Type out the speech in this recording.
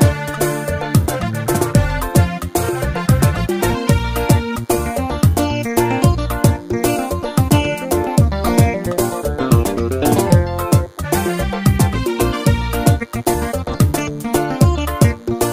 (no speech)